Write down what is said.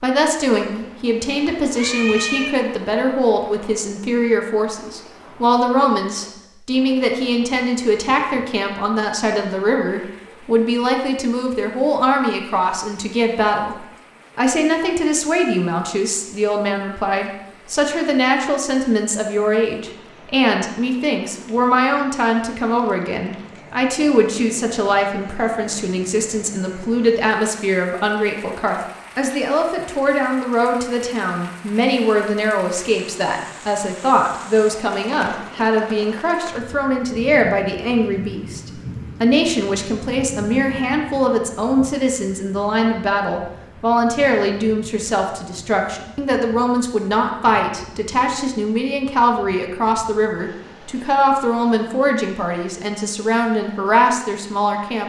By thus doing, he obtained a position which he could the better hold with his inferior forces, while the Romans, deeming that he intended to attack their camp on that side of the river, would be likely to move their whole army across and to give battle. I say nothing to dissuade you, Malchus, the old man replied. Such are the natural sentiments of your age. And, methinks, were my own time to come over again, I too would choose such a life in preference to an existence in the polluted atmosphere of ungrateful Carthage. As the elephant tore down the road to the town, many were the narrow escapes that, as they thought, those coming up had of being crushed or thrown into the air by the angry beast. A nation which can place a mere handful of its own citizens in the line of battle voluntarily dooms herself to destruction. That the Romans would not fight, detached his Numidian cavalry across the river to cut off the Roman foraging parties and to surround and harass their smaller camp